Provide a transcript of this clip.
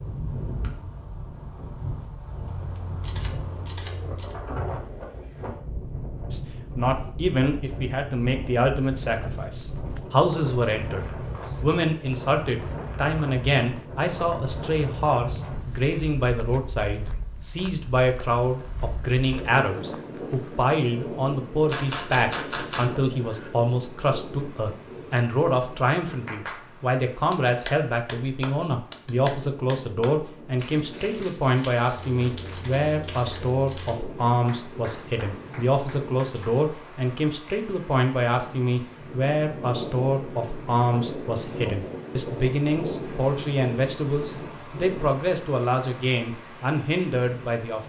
Not even if we had to make the ultimate sacrifice. Houses were entered, women insulted. Time and again, I saw a stray horse grazing by the roadside, seized by a crowd of grinning Arabs who piled on the poor beast's back until he was almost crushed to earth and rode off triumphantly, while their comrades held back the weeping owner. The officer closed the door and came straight to the point by asking me where our store of arms was hidden. The officer closed the door and came straight to the point by asking me where our store of arms was hidden. Beginnings, poultry and vegetables, they progressed to a larger game, unhindered by the officer.